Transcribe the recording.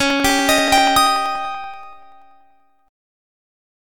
(no speech)